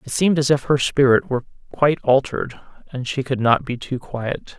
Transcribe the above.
It seemed as if her spirit were quite altered, and she could not be too quiet.